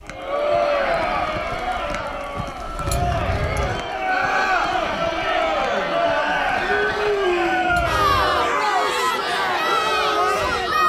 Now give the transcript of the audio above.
(no speech)